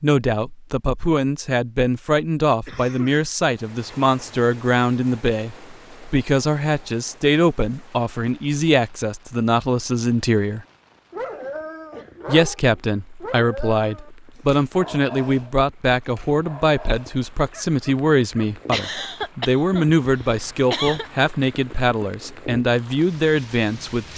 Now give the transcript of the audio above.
No doubt, the Papuans had been frightened off by the mere sight of this monster aground in the bay, because our hatches stayed open, offering easy access to the Nautilus's interior. "Yes, Captain," I replied, "but unfortunately we brought back a horde of bipeds whose proximity worries me. They were maneuvered by skillful, half-naked paddlers, and I viewed their advance with